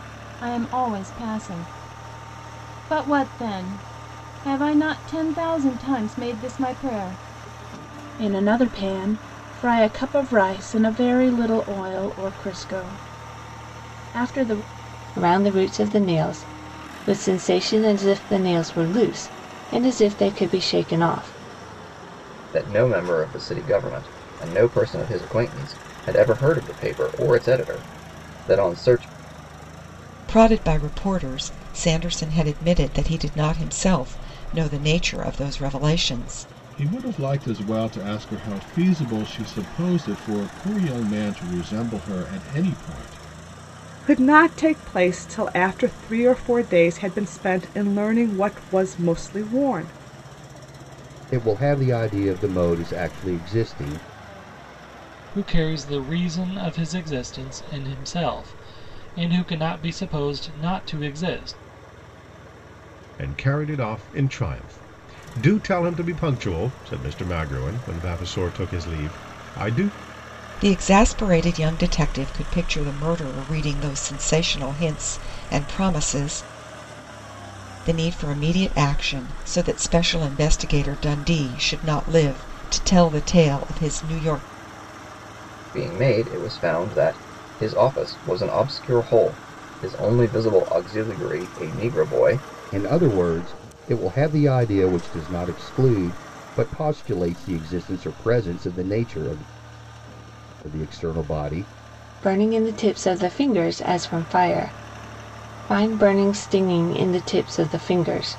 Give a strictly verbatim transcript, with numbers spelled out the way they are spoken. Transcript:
I am always passing. But what then? Have I not ten thousand times made this my prayer? In another pan, fry a cup of rice in a very little oil or Crisco. After the around the roots of the nails, with sensation as if the nails were loose, and as if they could be shaken off. That no member of the city government, and no person of his acquaintance, had ever heard of the paper or its editor. That on search... Prodded by reporters, Sanderson had admitted that he did not himself know the nature of those revelations. He would have liked as well to ask her how feasible she supposed it for a poor young man to resemble her at any point. Could not take place till after three or four days had been spent in learning what was mostly worn. It will have the idea of the mode as actually existing. Who carries the reason of his existence in himself, and who cannot be supposed not to exist. And carried it off in triumph. "Do tell him to be punctual," said Mister Magruin, when Vavasor took his leave. "I do." The exasperated young detective could picture the murderer reading those sensational hints and promises, the need for immediate action so that Special Investigator Dundee should not live to tell the tale of his New York. Being made, it was found that his office was an obscure hole, his only visible auxiliary a Negro boy. In other words, it will have the idea which does not exclude, but postulates the existence or presence of the nature of of the external body. Burning in the tips of the fingers as from fire. Fine burning stinging in the tips of the fingers.